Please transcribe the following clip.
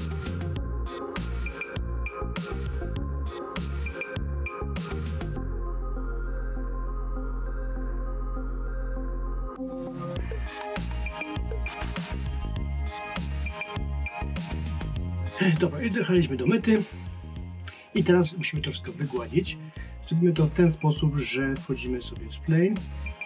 Dobra, i dojechaliśmy do mety i teraz musimy to wszystko wygładzić. Zrobimy to w ten sposób, że wchodzimy sobie w play.